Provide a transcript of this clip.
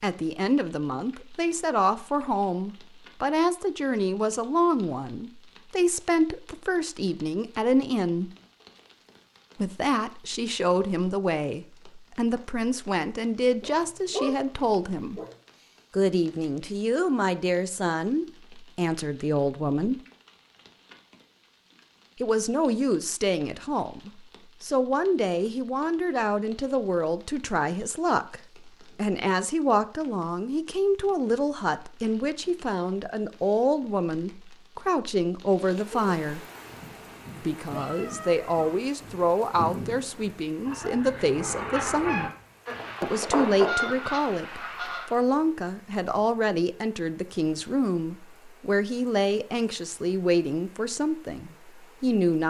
At the end of the month, they set off for home. But as the journey was a long one, they spent the first evening at an inn. With that, she showed him the way, and the prince went and did just as she had told him. "Good evening to you, my dear son," answered the old woman. It was no use staying at home, so one day he wandered out into the world to try his luck. And as he walked along, he came to a little hut in which he found an old woman crouching over the fire. "Because they always throw out their sweepings in the face of the sun." It was too late to recall it, for Lanka had already entered the king's room, where he lay anxiously waiting for something. He knew not